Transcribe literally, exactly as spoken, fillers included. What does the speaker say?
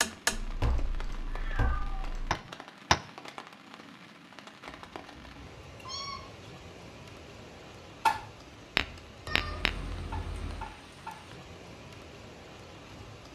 (no speech)